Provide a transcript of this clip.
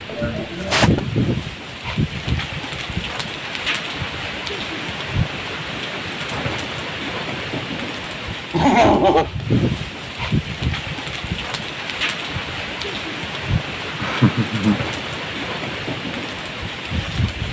(no speech)